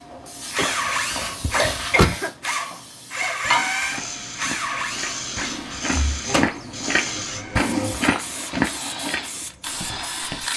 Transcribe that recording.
(no speech)